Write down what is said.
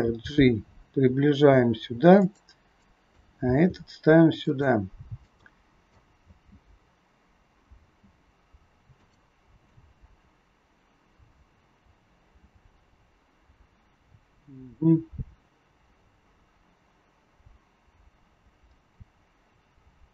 G приближаем сюда, а этот ставим сюда.